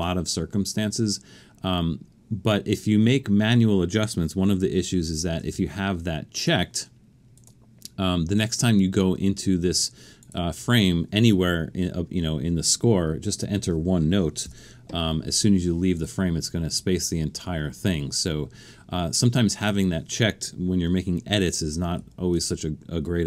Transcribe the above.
lot of circumstances. But if you make manual adjustments, one of the issues is that if you have that checked, the next time you go into this frame anywhere in the score, just to enter one note, as soon as you leave the frame, it's going to space the entire thing. So sometimes having that checked when you're making edits is not always such a great